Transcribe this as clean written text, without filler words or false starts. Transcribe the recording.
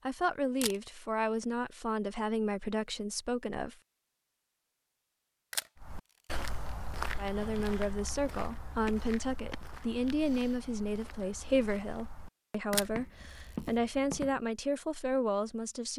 I felt relieved, for I was not fond of having my productions spoken of by another member of the circle. On Pentucket, the Indian name of his native place, Haverhill, however, and I fancy that my tearful farewells must have